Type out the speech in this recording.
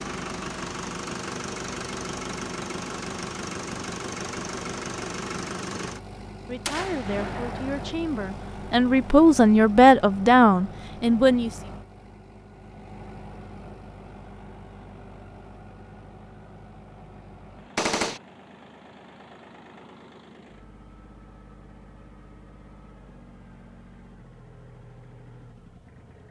Retire therefore to your chamber, and repose on your bed of down, and when you see